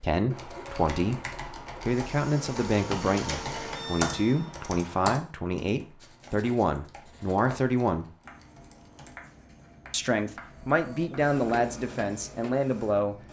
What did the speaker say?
10, 20. Hear the countenance of the banker brighten. 22, 25, 28, 31. Noir 31. Strength might beat down the lad's defense and land a blow,